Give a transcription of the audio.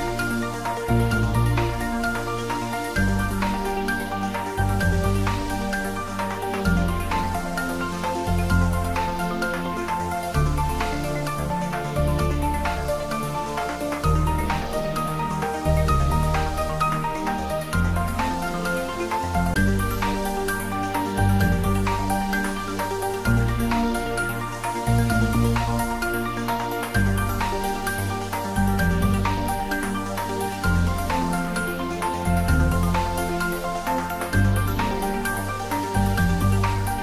(no speech)